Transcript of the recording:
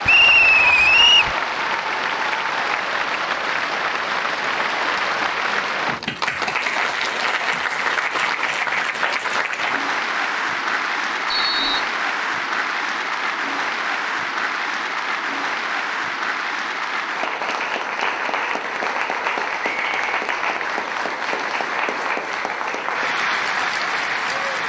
(no speech)